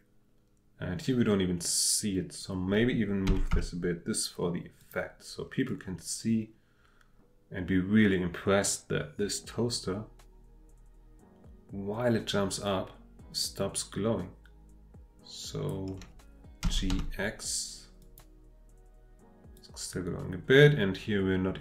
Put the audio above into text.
And here we don't even see it, so maybe even move this a bit, this for the effect, so people can see and be really impressed that this toaster, while it jumps up, stops glowing. So GX, it's still glowing a bit, and here we're not